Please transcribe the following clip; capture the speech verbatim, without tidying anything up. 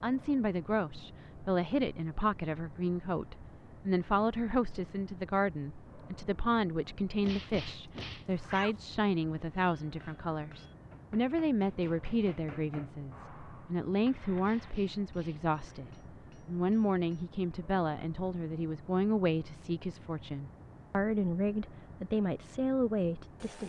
Unseen by the Groac'h, Bella hid it in a pocket of her green coat, and then followed her hostess into the garden, and to the pond which contained the fish, their sides shining with a thousand different colors. Whenever they met they repeated their grievances, and at length Huarn's patience was exhausted, and one morning he came to Bella and told her that he was going away to seek his fortune. Hard and rigged that they might sail away to distant